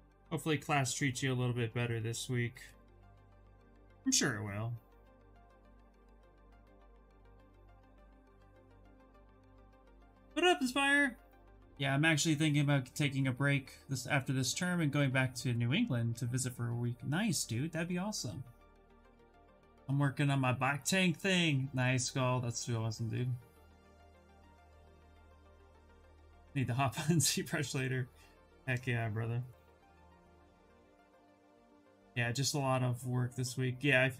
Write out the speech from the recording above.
Hopefully class treats you a little bit better this week. I'm sure it will. What up, Inspire? Yeah, I'm actually thinking about taking a break after this term and going back to New England to visit for a week. Nice, dude. That'd be awesome. I'm working on my back tank thing. Nice, Skull. That's too awesome, dude. Need to hop on ZBrush later. Heck yeah, brother. Yeah, just a lot of work this week. Yeah,